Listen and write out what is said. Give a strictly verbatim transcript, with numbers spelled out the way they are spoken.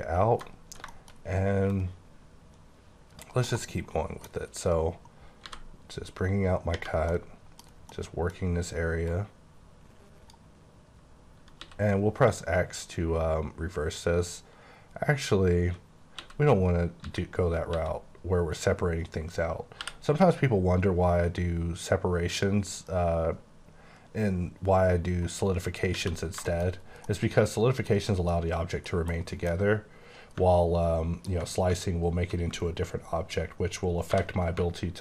out, and let's just keep going with it. So just bringing out my cut, just working this area, and we'll press X to um, reverse this. Actually, we don't want to do, go that route where we're separating things out. Sometimes people wonder why I do separations uh, and why I do solidifications instead. It's because solidifications allow the object to remain together, while um, you know, slicing will make it into a different object, which will affect my ability to